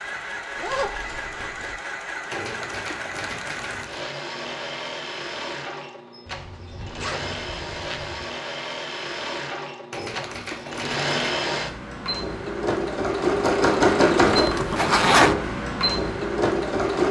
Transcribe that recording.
(no speech)